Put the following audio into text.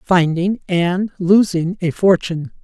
finding and losing a fortune.